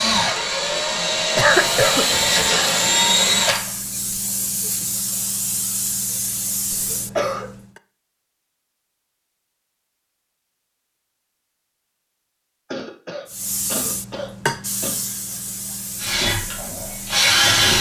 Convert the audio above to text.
(no speech)